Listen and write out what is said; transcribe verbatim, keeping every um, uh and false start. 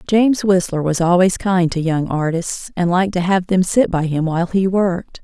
James Whistler was always kind to young artists and liked to have them sit by him while he worked.